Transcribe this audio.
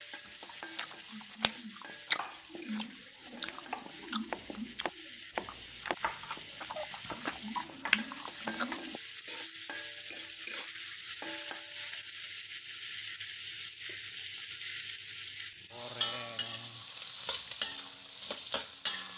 Goreng.